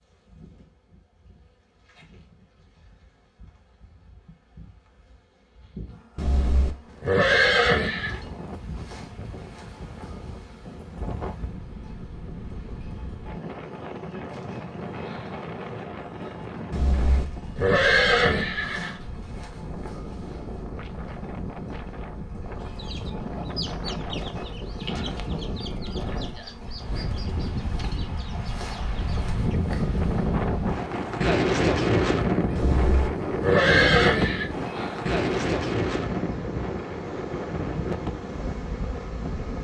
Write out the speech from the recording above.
(no speech)